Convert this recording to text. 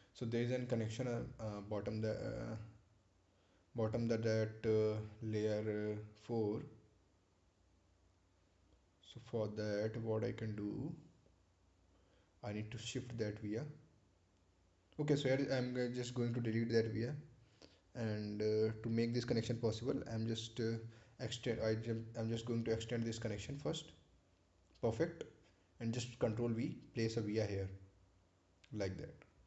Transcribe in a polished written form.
So there is a connection bottom that layer 4. So for that, what I can do, I need to shift that via. Okay, so here I'm just going to delete that via, and to make this connection possible, I'm just going to extend this connection first. Perfect. And just Control V, place a via here like that.